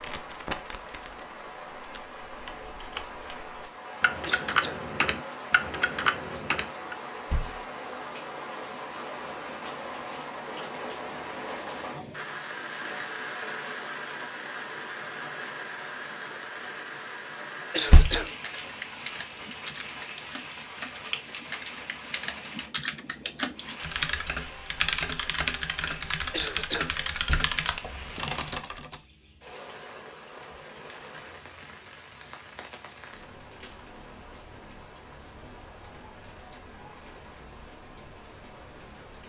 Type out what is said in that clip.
(no speech)